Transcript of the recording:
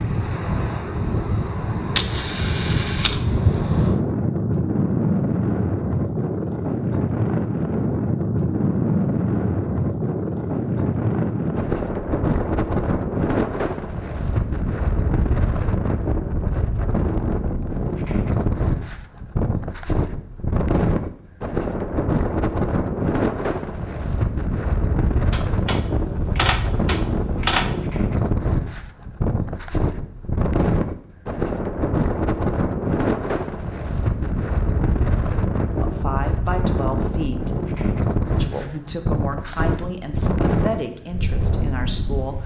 Of 5 by 12 feet. Who took a more kindly and sympathetic interest in our school